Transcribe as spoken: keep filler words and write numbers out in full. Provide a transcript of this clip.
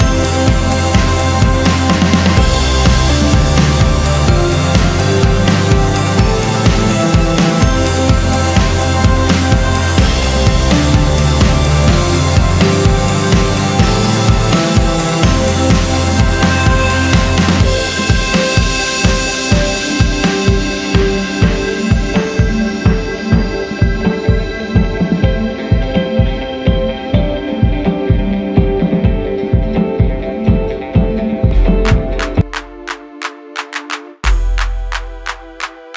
(no speech)